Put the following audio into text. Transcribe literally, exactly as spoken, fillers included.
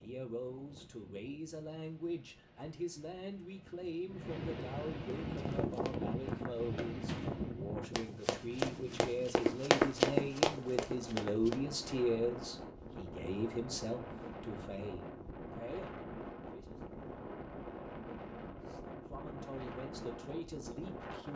He arose to raise a language, and his land reclaim from the downbreaking of barbaric foes, watering the tree which bears his lady's name with his melodious tears. He gave himself to fame. Promontory whence the traitors leaped through